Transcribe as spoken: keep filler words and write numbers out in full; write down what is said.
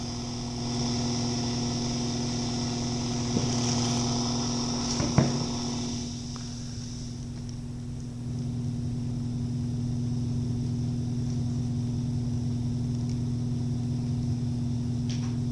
(no speech)